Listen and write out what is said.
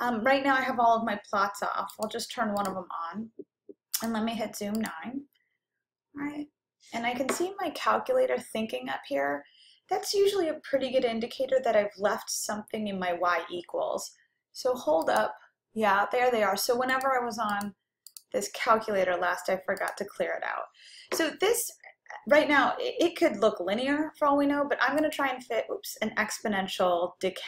Right now I have all of my plots off. I'll just turn one of them on and let me hit zoom 9. All right, and I can see my calculator thinking up here. That's usually a pretty good indicator that I've left something in my y equals. So hold up, yeah, there they are. So whenever I was on this calculator last, I forgot to clear it out. So this, right now, it could look linear for all we know, but I'm gonna try and fit, oops, an exponential decay.